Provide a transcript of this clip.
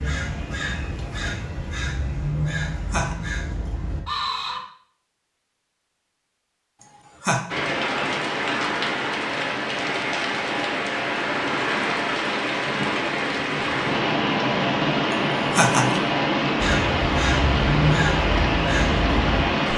(no speech)